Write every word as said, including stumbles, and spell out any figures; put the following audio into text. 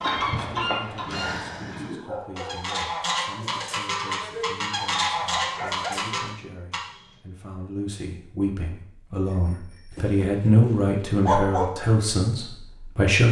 And found Lucy weeping alone, that he had no right to imperil Tellson's by showing